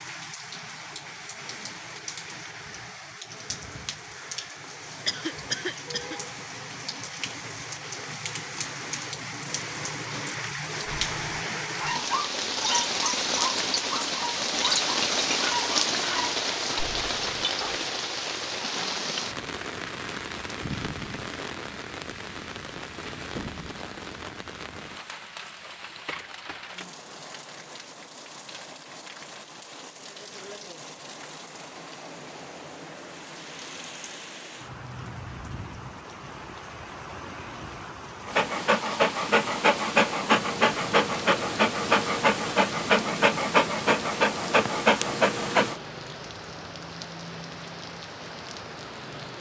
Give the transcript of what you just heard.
(no speech)